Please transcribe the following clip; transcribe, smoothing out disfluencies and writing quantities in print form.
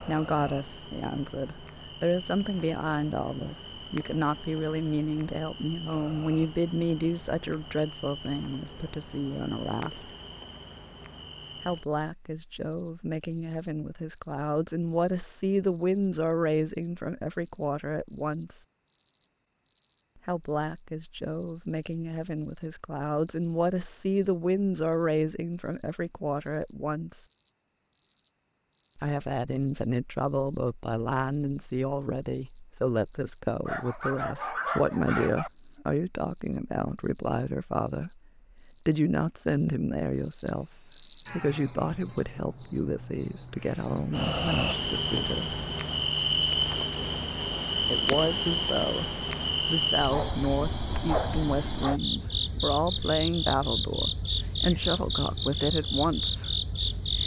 Now goddess, he answered, there is something behind all this. You could not be really meaning to help me home when you bid me do such a dreadful thing as put to sea on a raft. How black is Jove making heaven with his clouds, and what a sea the winds are raising from every quarter at once. How black is Jove making heaven with his clouds, and what a sea the winds are raising from every quarter at once. I have had infinite trouble both by land and sea already, so let this go with the rest. What, my dear, are you talking about? Replied her father. Did you not send him there yourself, because you thought it would help Ulysses to get home and punish the suitors? It was as though the south, north, east, and west winds were all playing battledore, and shuttlecock with it at once.